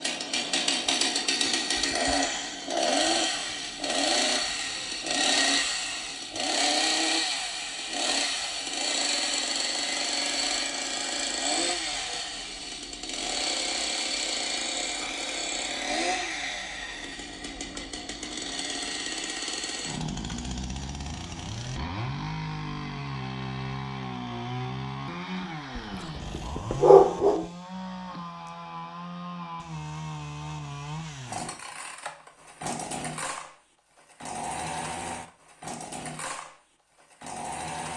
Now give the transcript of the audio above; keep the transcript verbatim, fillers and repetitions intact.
(no speech)